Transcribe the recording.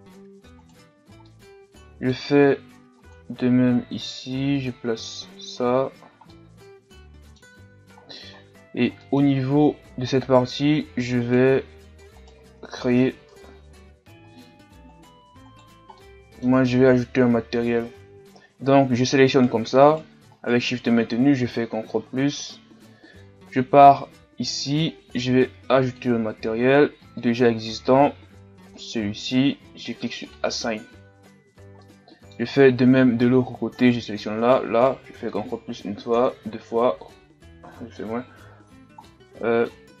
Je fais de même ici, je place ça. Et au niveau de cette partie, je vais créer... Moi, je vais ajouter un matériel. Donc, je sélectionne comme ça. Avec Shift maintenu, je fais CTRL+. Je pars ici, je vais ajouter un matériel déjà existant. Celui-ci, je clique sur Assign. Je fais de même de l'autre côté, je sélectionne là, je fais CTRL+ une fois, deux fois, je fais moins.